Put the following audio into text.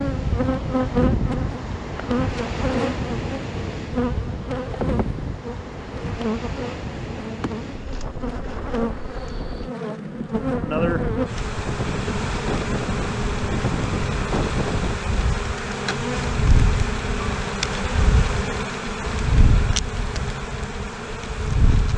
Another.